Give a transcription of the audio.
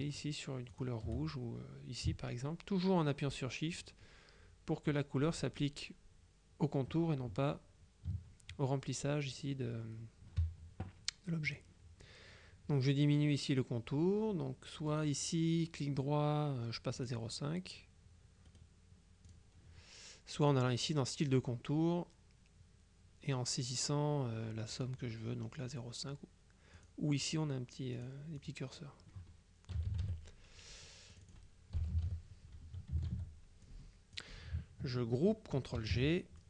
ici sur une couleur rouge ou ici par exemple, toujours en appuyant sur Shift pour que la couleur s'applique au contour et non pas au remplissage ici de l'objet. Donc je diminue ici le contour, donc soit ici, clic droit, je passe à 0,5, soit en allant ici dans style de contour et en saisissant la somme que je veux, donc là 0,5, ou ici on a un petit curseur. Je groupe, CTRL G,